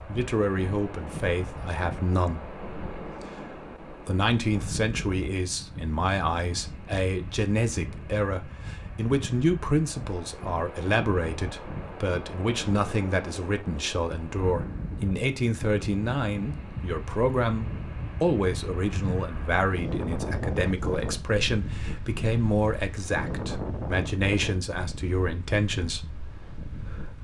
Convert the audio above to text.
Literary hope and faith I have none. The 19th century is, in my eyes, a genesic era in which new principles are elaborated, but in which nothing that is written shall endure. In 1839, your program, always original and varied in its academical expression, became more exact, imaginations as to your intentions.